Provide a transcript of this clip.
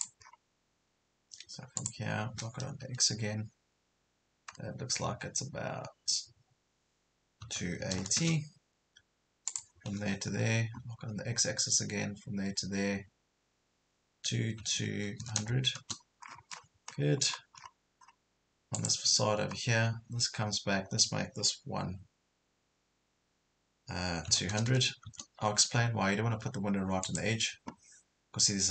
So from here, block it on X again. That looks like it's about 280. From there to there, block it on the X-axis again. From there to there, 200. Good. On this facade over here, this comes back. Let's make this one 200. I'll explain why you don't want to put the window right on the edge. Because see, there's